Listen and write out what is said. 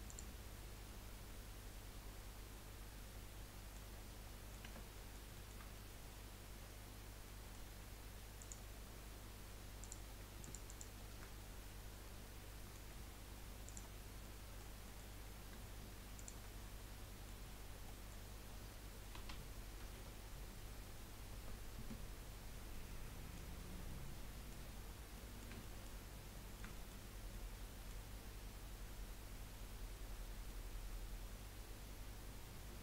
(no speech)